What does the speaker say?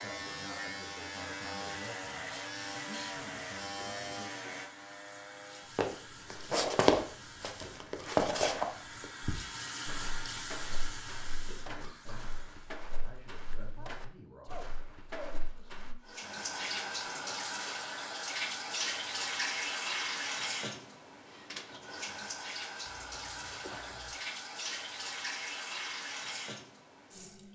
Sadly not, but there's not a ton over here. I think it's pretty much everything over here. I should have grabbed more piggy rocks.